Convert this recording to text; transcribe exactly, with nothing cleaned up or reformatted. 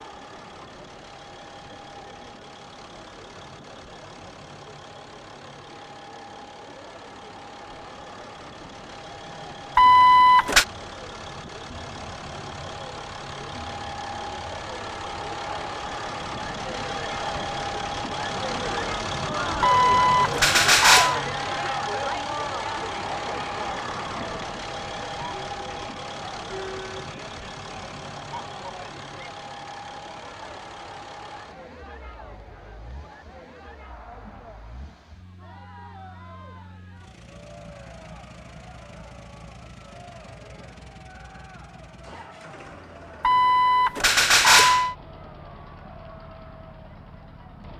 (no speech)